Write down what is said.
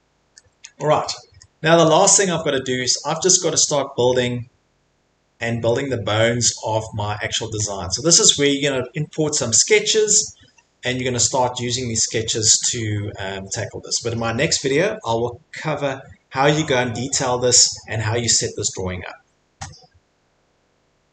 All right. Now the last thing I've got to do is I've just got to start building the bones of my actual design. So this is where you're going to import some sketches, and you're going to start using these sketches to tackle this. But in my next video, I will cover how you go and detail this and how you set this drawing up.